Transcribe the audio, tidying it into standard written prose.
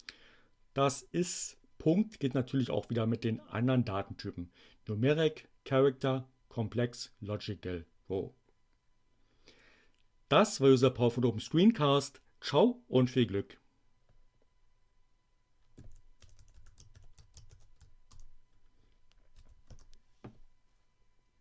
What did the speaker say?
Das Is-Punkt geht natürlich auch wieder mit den anderen Datentypen. Numeric, Character, Complex, Logical, Row. Das war unser Powerful Open Screencast. Ciao und viel Glück!